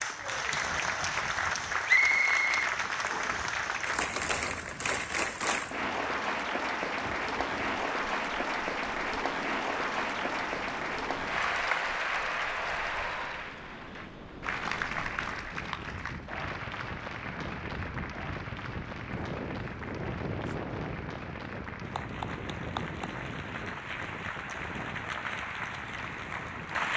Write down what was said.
(no speech)